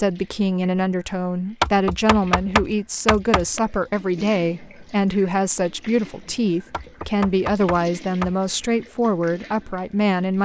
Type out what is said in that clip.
said the king in an undertone, "that a gentleman who eats so good a supper every day, and who has such beautiful teeth, can be otherwise than the most straightforward, upright man in my